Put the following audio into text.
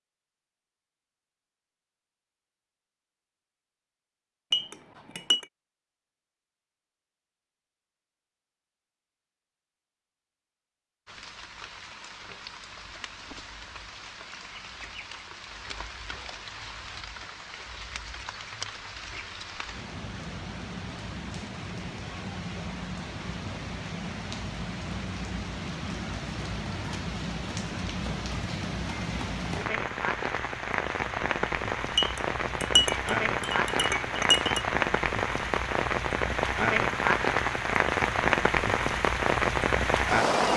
(no speech)